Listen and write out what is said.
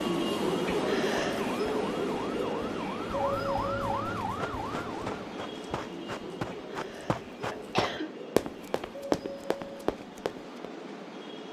(no speech)